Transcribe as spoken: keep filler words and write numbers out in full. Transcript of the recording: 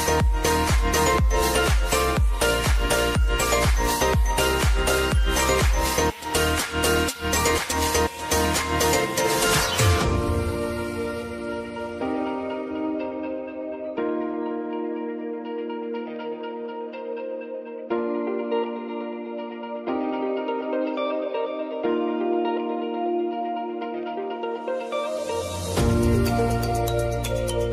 (no speech)